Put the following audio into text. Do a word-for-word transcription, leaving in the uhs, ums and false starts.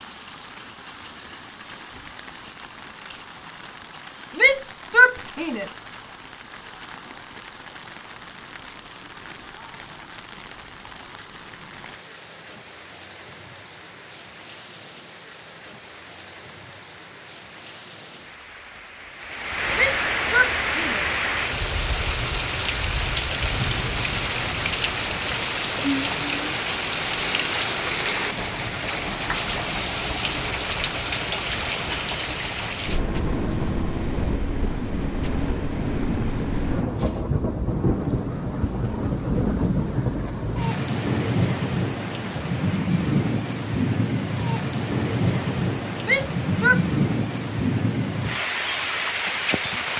Mister Penis.